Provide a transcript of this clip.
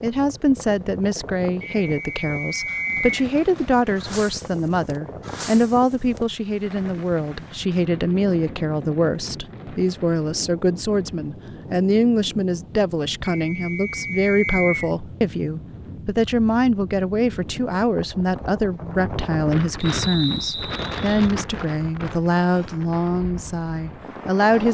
It has been said that Miss Gray hated the Carrolls, but she hated the daughters worse than the mother, and of all the people she hated in the world, she hated Amelia Carroll the worst. These royalists are good swordsmen, and the Englishman is devilish cunning and looks very powerful. Of you, but that your mind will get away for 2 hours from that other reptile and his concerns. Then Mr. Gray, with a loud, long sigh, allowed his